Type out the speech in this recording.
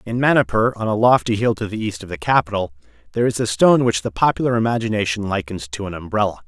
In Manipur, on a lofty hill to the east of the capital, there is a stone which the popular imagination likens to an umbrella.